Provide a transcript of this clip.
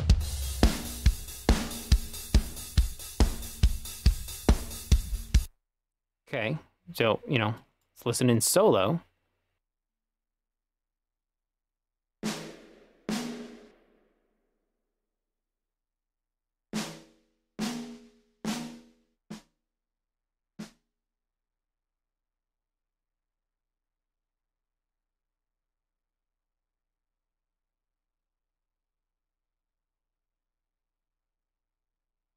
Okay, so, you know, let's listen in solo.